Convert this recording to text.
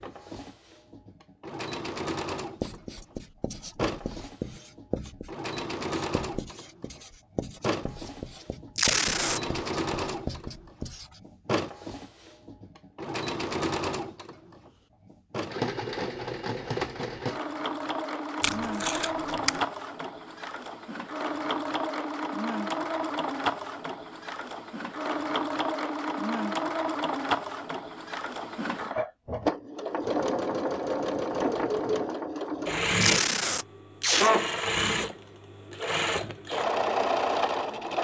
(no speech)